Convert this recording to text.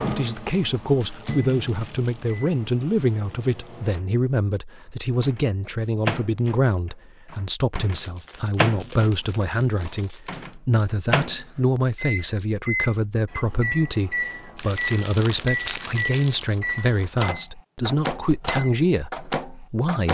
It is the case, of course, with those who have to make their rent and living out of it." Then he remembered that he was again treading on forbidden ground, and stopped himself. "I will not boast of my handwriting. Neither that nor my face have yet recovered their proper beauty, but in other respects I gain strength very fast." "Does not quit Tangier? Why?"